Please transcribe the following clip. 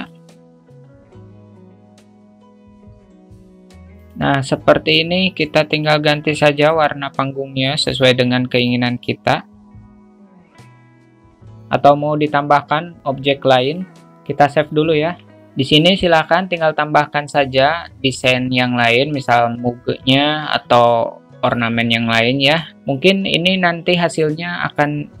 Nah, seperti ini kita tinggal ganti saja warna panggungnya sesuai dengan keinginan kita. Atau mau ditambahkan objek lain, kita save dulu ya. Di sini silahkan tinggal tambahkan saja desain yang lain, misal mugenya atau ornamen yang lain ya. Mungkin ini nanti hasilnya akan